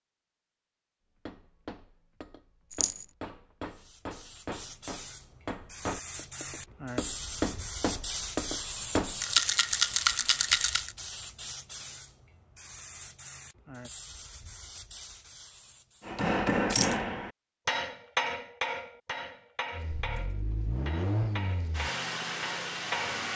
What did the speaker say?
Alright.